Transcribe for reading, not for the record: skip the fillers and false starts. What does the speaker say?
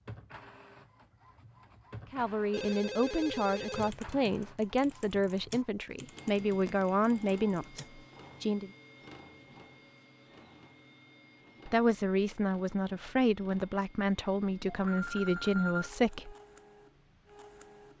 Cavalry in an open charge across the plains against the dervish infantry. Maybe we go on, maybe not. That was the reason I was not afraid when the black man told me to come and see the Jinn who was sick.